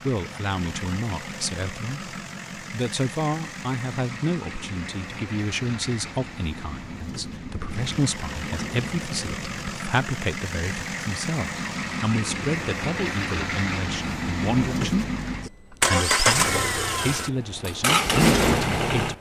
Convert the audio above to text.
will allow me to remark, Sir Erkilon, that so far I have had no opportunity to give you assurances of any kind, hence the professional spy has every facility to fabricate the very facts themselves, and will spread the double evil of emulation in one direction, and of hasty legislation in